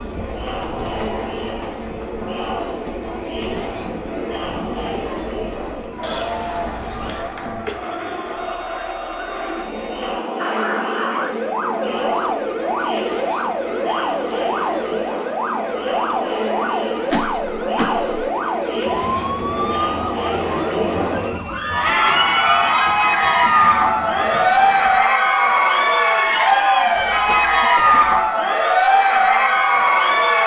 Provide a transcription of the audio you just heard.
(no speech)